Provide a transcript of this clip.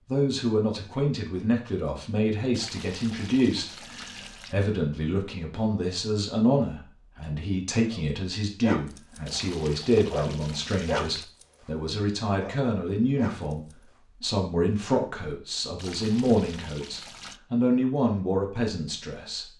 Those who were not acquainted with Nekhludoff made haste to get introduced, evidently looking upon this as an honour, and he taking it as his due, as he always did when among strangers. There was a retired colonel in uniform. Some were in frock coats, others in morning coats, and only one wore a peasant's dress.